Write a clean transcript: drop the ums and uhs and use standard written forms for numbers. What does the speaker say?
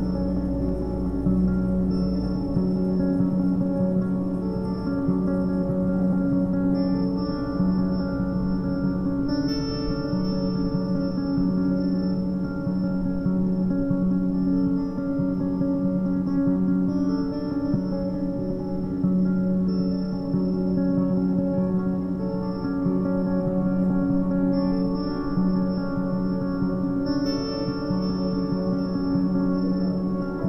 (no speech)